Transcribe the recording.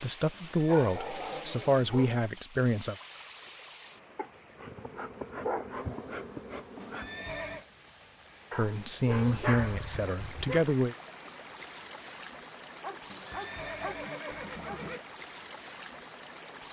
the stuff of the world, so far as we have experience of it. Heard, seeing, hearing, etc., together with